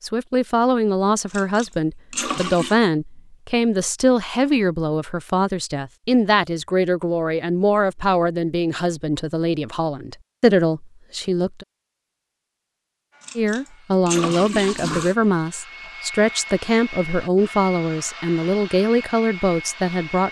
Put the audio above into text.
Swiftly following the loss of her husband, the Dauphin, came the still heavier blow of her father's death. In that is greater glory and more of power than being husband to the Lady of Holland. Citadel, she looked. Here, along the low bank of the River Maas, stretched the camp of her own followers and the little gaily colored boats that had brought